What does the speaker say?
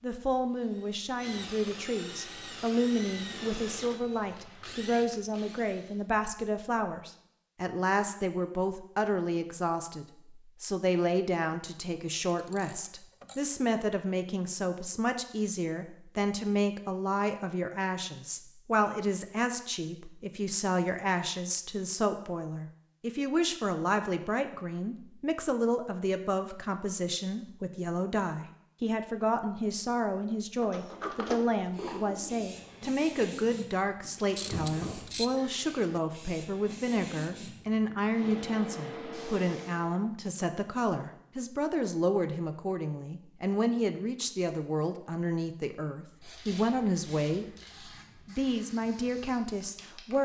The full moon was shining through the trees, illumining with a silver light the roses on the grave and the basket of flowers. At last they were both utterly exhausted, so they lay down to take a short rest. This method of making soap is much easier than to make a lye of your ashes, while it is as cheap if you sell your ashes to the soap boiler. If you wish for a lively bright green, mix a little of the above composition with yellow dye. He had forgotten his sorrow in his joy that the lamb was saved. To make a good dark slate color, boil sugar loaf paper with vinegar in an iron utensil. Put in alum to set the color. His brothers lowered him accordingly, and when he had reached the other world underneath the earth, he went on his way. These, my dear Countess, were